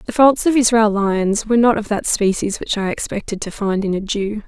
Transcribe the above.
The faults of Israel lions were not of that species which I expected to find in a Jew.